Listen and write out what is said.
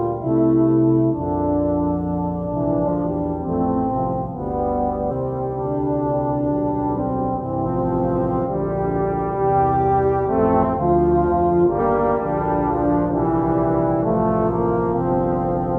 (no speech)